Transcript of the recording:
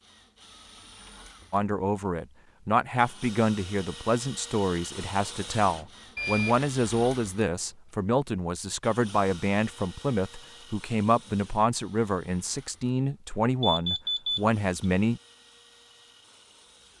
Wander over it, not half begun to hear the pleasant stories it has to tell. When one is as old as this, for Milton was discovered by a band from Plymouth who came up the Neponset River in 1621, one has many